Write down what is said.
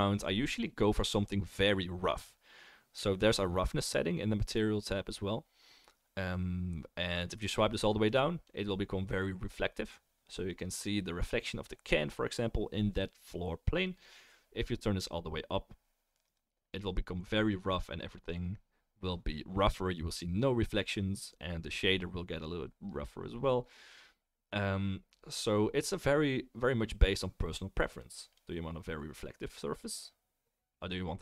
I usually go for something very rough. So there's a roughness setting in the material tab as well. And if you swipe this all the way down, it will become very reflective. So you can see the reflection of the can, for example, in that floor plane. If you turn this all the way up, it will become very rough and everything will be rougher. You will see no reflections and the shader will get a little rougher as well. So it's a very much based on personal preference. Do you want a very reflective surface? Or do you want